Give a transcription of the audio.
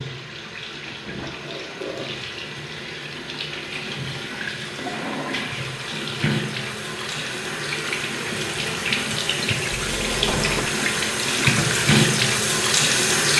(no speech)